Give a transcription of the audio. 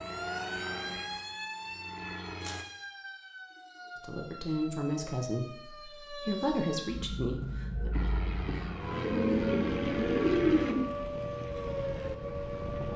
Delivered to him from his cousin. Your letter has reached me.